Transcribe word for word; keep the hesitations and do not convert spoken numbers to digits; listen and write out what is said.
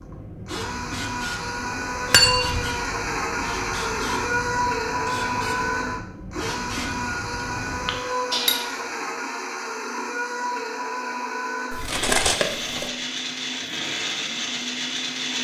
(no speech)